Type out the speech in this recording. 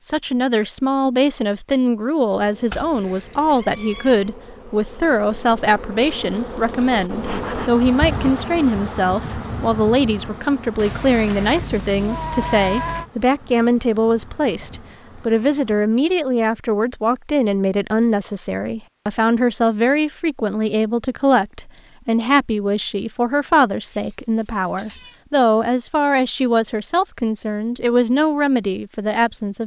Such another small basin of thin gruel as his own was all that he could, with thorough self-approbation, recommend, though he might constrain himself, while the ladies were comfortably clearing the nicer things, to say, "The backgammon table was placed, but a visitor immediately afterwards walked in and made it unnecessary." I found herself very frequently able to collect, and happy was she, for her father's sake, in the power, though, as far as she was herself concerned, it was no remedy for the absence of